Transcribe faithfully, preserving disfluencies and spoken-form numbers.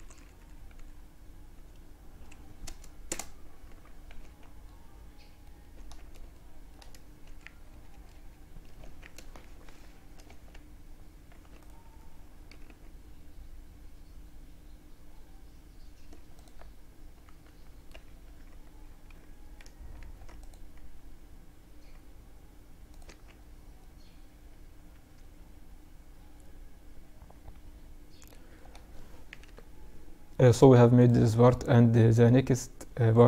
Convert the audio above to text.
Uh, so we have made this part, and uh, the next uh, part